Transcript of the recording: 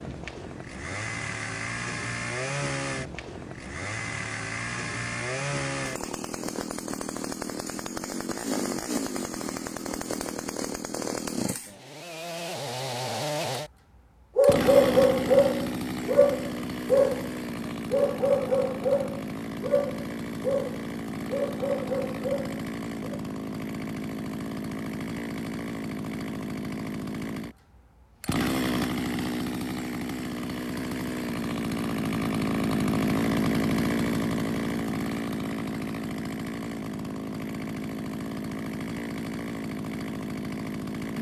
(no speech)